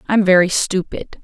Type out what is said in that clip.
I'm very stupid.